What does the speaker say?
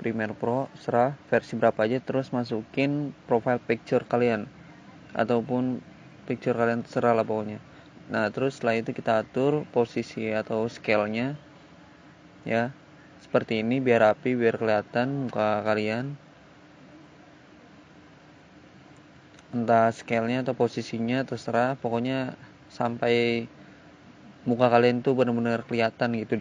Premiere Pro, serah versi berapa aja, terus masukin profile picture kalian ataupun picture kalian, terserah lah pokoknya. Nah terus setelah itu kita atur posisi atau scale-nya ya seperti ini, biar rapi, biar kelihatan muka kalian, entah scale-nya atau posisinya terserah, pokoknya sampai muka kalian tuh benar-benar kelihatan gitu.